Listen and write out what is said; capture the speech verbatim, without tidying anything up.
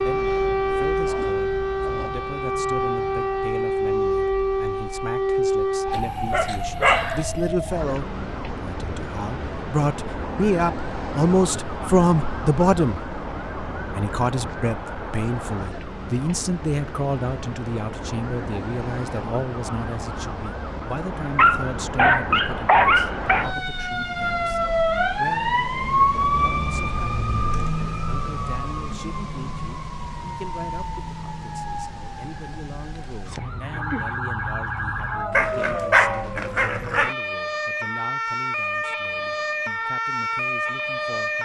Then filled his gourd from the dipper that stood in the big pail of lemonade, and he smacked his lips in appreciation. This little fellow, pointing to Hal, brought me up almost from the bottom. And he caught his breath painfully. The instant they had crawled out into the outer chamber, they realized that all was not as it should be. By the time the third stone had been put in place, the top of the tree began to sing. Well, lots of company. Uncle Daniel shouldn't need you. He can ride up with the Hopkinses or anybody along the road. Nan, Nellie, and Dorothy had already gained the sound of the road, but were now coming down slowly. Captain McKay is looking for